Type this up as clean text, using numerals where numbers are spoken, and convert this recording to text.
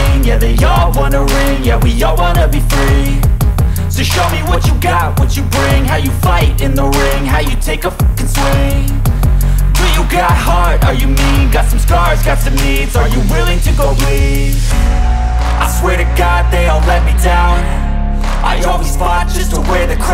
Yeah, they all wanna ring, yeah, we all wanna be free. So show me what you got, what you bring, how you fight in the ring, how you take a fucking swing. Do you got heart, are you mean? Got some scars, got some needs, are you willing to go bleed? I swear to God they all let me down. I always fought just to wear the crown.